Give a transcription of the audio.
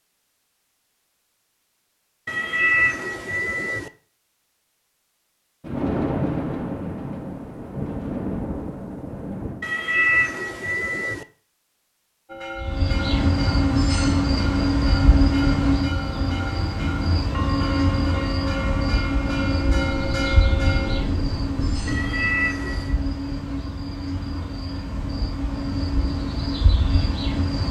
(no speech)